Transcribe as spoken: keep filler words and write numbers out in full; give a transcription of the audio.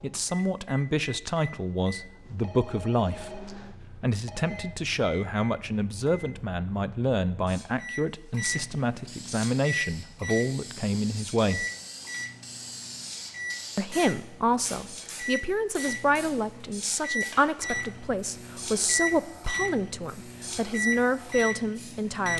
Its somewhat ambitious title was The Book of Life, and it attempted to show how much an observant man might learn by an accurate and systematic examination of all that came in his way. For him, also, the appearance of his bride-elect in such an unexpected place was so appalling to him that his nerve failed him entirely.